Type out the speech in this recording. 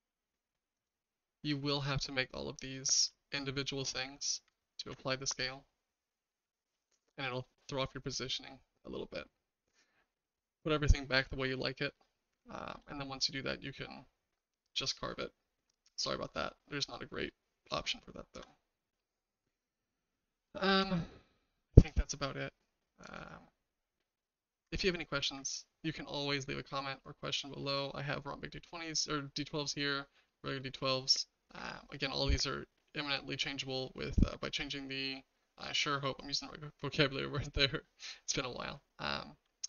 you will have to make all of these individual things to apply the scale, and it'll throw off your positioning a little bit. Put everything back the way you like it, and then once you do that, you can just carve it. Sorry about that. There's not a great option for that though. I think that's about it. If you have any questions, you can always leave a comment or question below. I have rhombolic D20s or D12s here, regular D12s. Again, all these are eminently changeable with by changing the. I sure hope I'm using the right vocabulary word there. It's been a while.